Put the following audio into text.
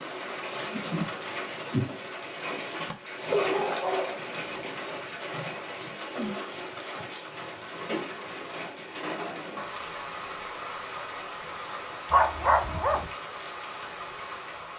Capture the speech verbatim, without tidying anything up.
(no speech)